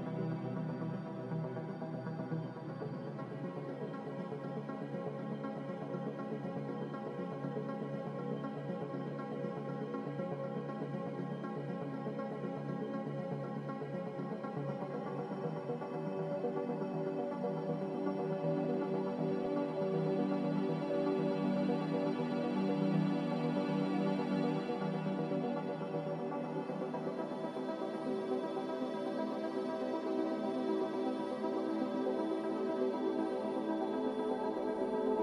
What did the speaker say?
(no speech)